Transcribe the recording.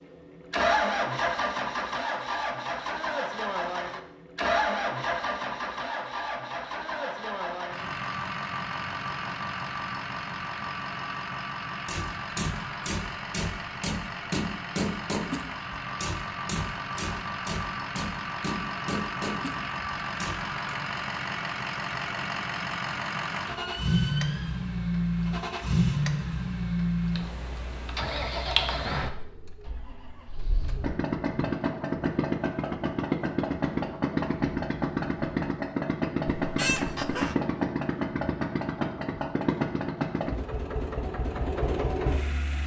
(no speech)